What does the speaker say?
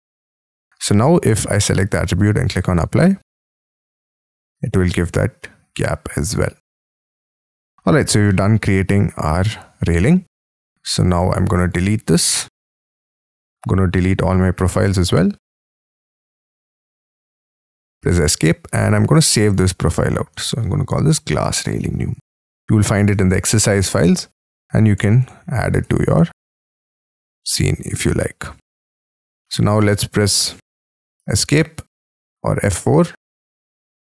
So now if I select the attribute and click on apply, it will give that gap as well. Alright, so we're done creating our railing. So now I'm going to delete this. I'm going to delete all my profiles as well. Press escape and I'm going to save this profile out. So I'm going to call this glass railing new. You will find it in the exercise files and you can add it to your scene if you like. So now let's press escape or F4